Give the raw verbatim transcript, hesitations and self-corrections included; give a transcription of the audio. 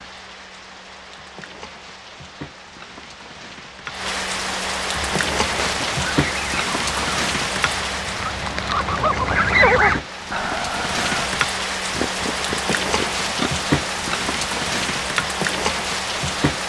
(no speech)